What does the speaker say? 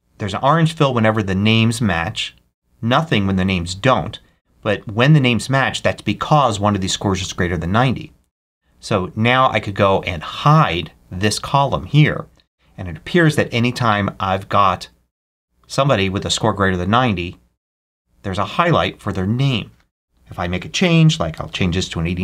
There's an orange fill whenever the names match. Nothing when the names don't. But when the names match, that's because one of these scores is greater than 90. So now I could go and hide this column here. And it appears that anytime I've got somebody with a score greater than 90, there's a highlight for their name. If I make a change, like I'll change this to an 89,